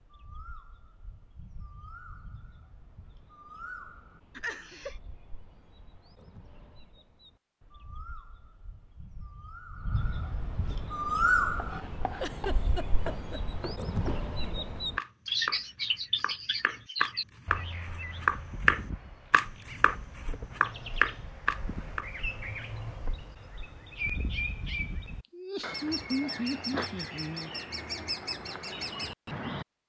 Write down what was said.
(no speech)